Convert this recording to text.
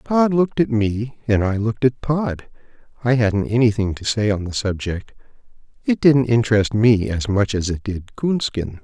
Pod looked at me, and I looked at Pod. I hadn't anything to say on the subject. It didn't interest me as much as it did Coonskin.